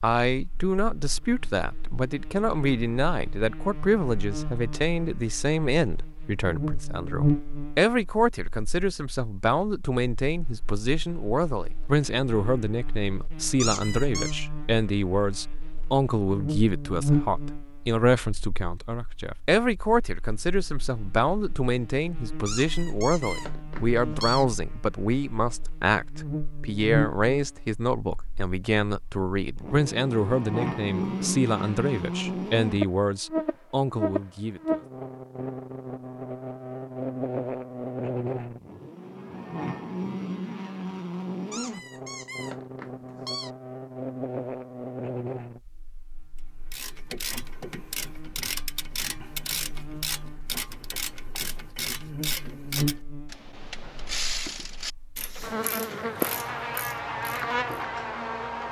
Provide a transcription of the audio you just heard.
I do not dispute that, but it cannot be denied that court privileges have attained the same end, returned Prince Andrew. Every courtier considers himself bound to maintain his position worthily. Prince Andrew heard the nickname Sila Andreevich and the words, "Uncle will give it to us hot," in reference to Count Arakchev. Every courtier considers himself bound to maintain his position worthily. We are drowsing, but we must act. Pierre raised his notebook and began to read. Prince Andrew heard the nickname Sila Andreevich and the words, "Uncle will give it to us."